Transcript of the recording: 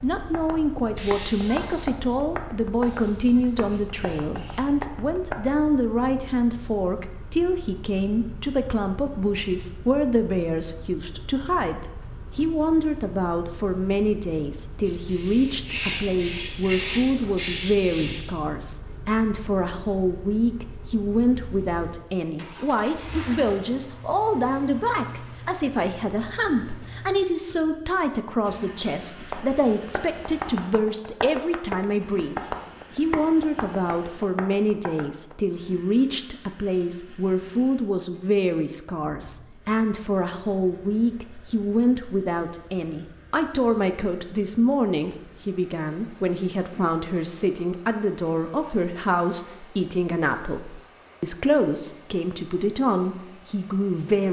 Not knowing quite what to make of it all, the boy continued on the trail and went down the right-hand fork till he came to the clump of bushes where the bears used to hide. He wandered about for many days till he reached a place where food was very scarce, and for a whole week he went without any. "Why, it bulges all down the back, as if I had a hump, and it is so tight across the chest that I expect it to burst every time I breathe." He wandered about for many days till he reached a place where food was very scarce, and for a whole week he went without any. "I tore my coat this morning," he began, when he had found her sitting at the door of her house eating an apple. His clothes came to put it on. He grew very